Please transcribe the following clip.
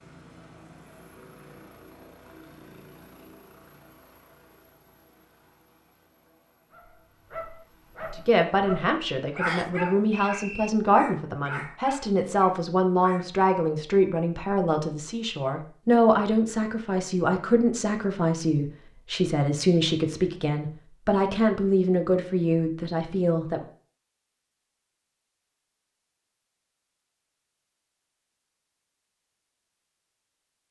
To give, but in Hampshire they could have met with a roomy house and pleasant garden for the money. Heston itself was one long straggling street running parallel to the seashore. "No, I don't sacrifice you. I couldn't sacrifice you," she said as soon as she could speak again. "But I can't believe in a good for you that I feel that..."